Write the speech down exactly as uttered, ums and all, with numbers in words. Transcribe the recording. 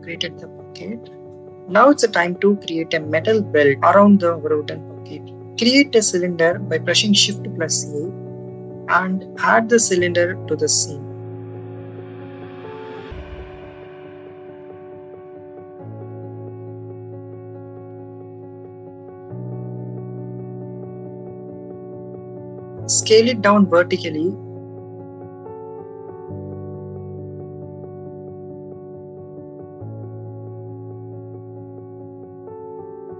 created the bucket. Now it's a time to create a metal belt around the wooden bucket. Create a cylinder by pressing Shift plus A and add the cylinder to the seam. Scale it down vertically.